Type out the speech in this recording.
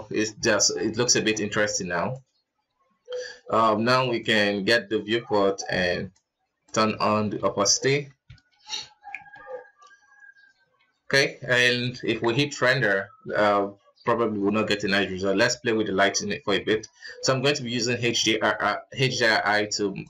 it looks a bit interesting now. Now we can get the viewport and turn on the opacity. Okay, and if we hit render, probably will not get a nice result. Let's play with the lighting for a bit. So I'm going to be using HDRI to